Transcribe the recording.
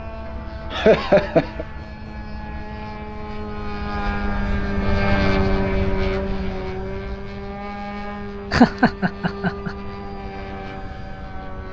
(no speech)